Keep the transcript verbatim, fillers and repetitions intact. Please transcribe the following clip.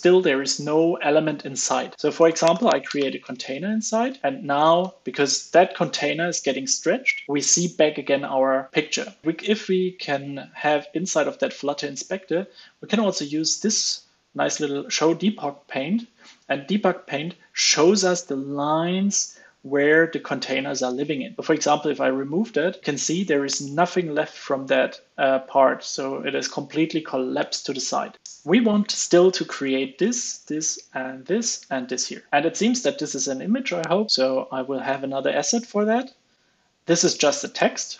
still there is no element inside. So for example, I create a container inside, and now because that container is getting stretched, we see back again our picture. We, if we can have inside of that Flutter inspector, we can also use this nice little show debug paint, and debug paint shows us the lines where the containers are living in. So for example, if I remove that, you can see there is nothing left from that uh, part. So it is completely collapsed to the side. We want still to create this, this, and this, and this here. And it seems that this is an image, I hope. So I will have another asset for that. This is just a text.